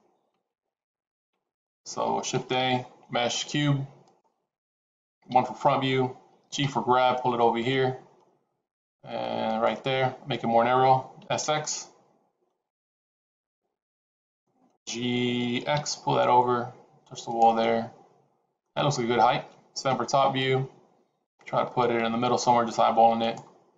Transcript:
So Shift A, mesh cube, one for front view, G for grab, pull it over here, and right there, make it more narrow, SX, GX, pull that over, touch the wall there. That looks like a good height. Same for top view, try to put it in the middle somewhere, just eyeballing it.